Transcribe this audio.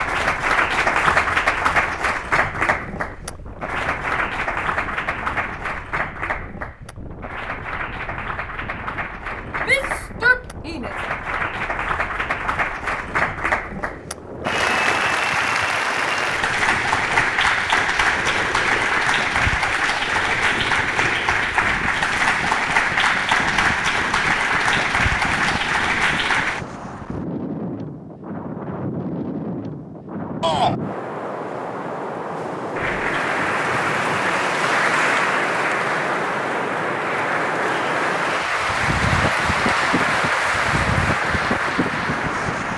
Mr. Penis.